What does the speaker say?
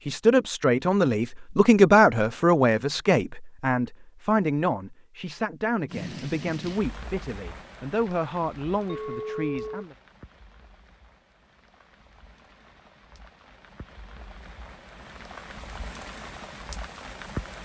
She stood up straight on the leaf, looking about her for a way of escape, and, finding none, she sat down again and began to weep bitterly, and though her heart longed for the trees and the...